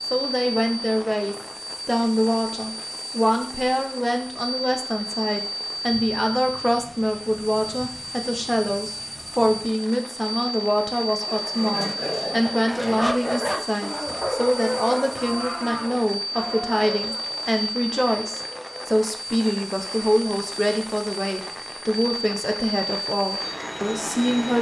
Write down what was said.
So they went their ways, down the water. One pair went on the western side, and the other crossed Mirkwood Water at the shallows, for being midsummer the water was but small, and went along the east side, so that all the kindred might know of the tidings, and rejoice. So speedily was the whole host ready for the way, the Wolfwings at the head of all. Seeing her